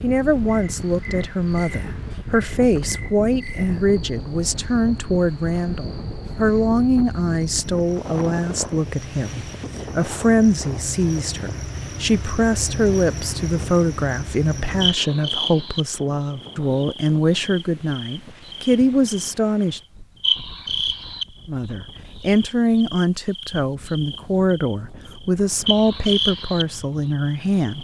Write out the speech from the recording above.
He never once looked at her mother. Her face, white and rigid, was turned toward Randall. Her longing eyes stole a last look at him. A frenzy seized her. She pressed her lips to the photograph in a passion of hopeless love. And wish her good night. Kitty was astonished. Mother, entering on tiptoe from the corridor with a small paper parcel in her hand.